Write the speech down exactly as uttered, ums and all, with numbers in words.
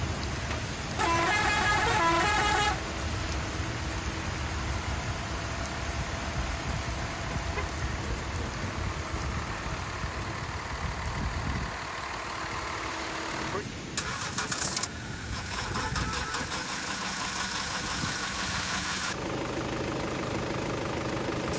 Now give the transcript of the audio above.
(no speech)